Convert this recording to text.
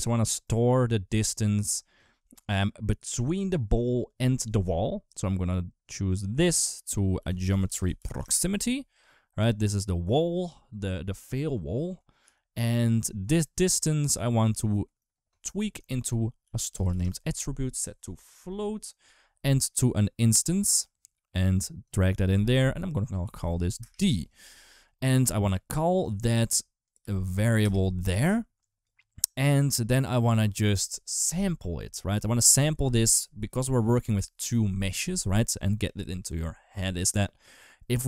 want to store the distance between the ball and the wall. So I'm going to choose this to a geometry proximity, right? This is the wall, the fail wall. And this distance I want to tweak into a store named attribute set to float and to an instance, and drag that in there. And I'm going to call this D. And I want to call that a variable there. And then I want to just sample it, right? I want to sample this because we're working with 2 meshes, right? And get it into your head is that if